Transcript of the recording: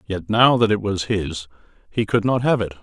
Yet now that it was his, he could not have it,